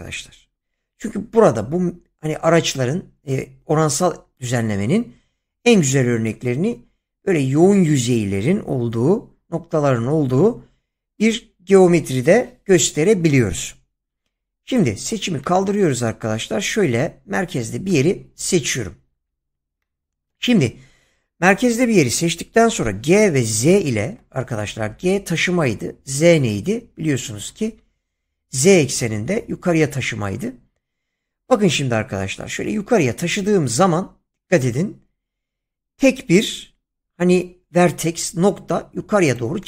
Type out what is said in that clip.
arkadaşlar. Çünkü burada bu hani araçların oransal düzenlemenin en güzel örneklerini böyle yoğun yüzeylerin olduğu, noktaların olduğu bir geometride gösterebiliyoruz. Şimdi seçimi kaldırıyoruz arkadaşlar. Şöyle merkezde bir yeri seçiyorum. Şimdi merkezde bir yeri seçtikten sonra G ve Z ile arkadaşlar, G taşımaydı. Z neydi? Biliyorsunuz ki Z ekseninde yukarıya taşımaydı. Bakın şimdi arkadaşlar, şöyle yukarıya taşıdığım zaman dikkat edin. Tek bir hani vertex nokta yukarıya doğru